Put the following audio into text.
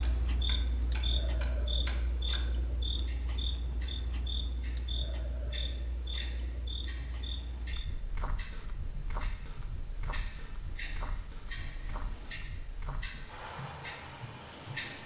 (no speech)